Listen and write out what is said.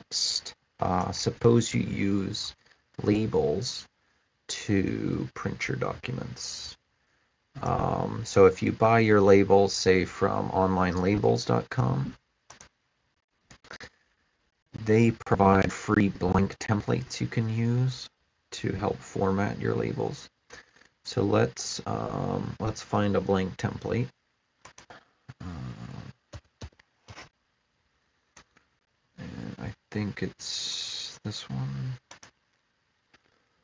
text. Suppose you use labels to print your documents. So if you buy your labels, say from onlinelabels.com, they provide free blank templates you can use to help format your labels. So let's find a blank template. And I think it's this one.